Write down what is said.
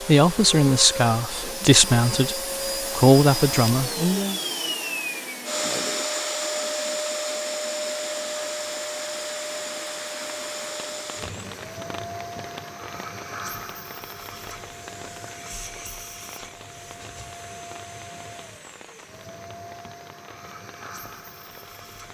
The officer in the scarf dismounted, called up a drummer and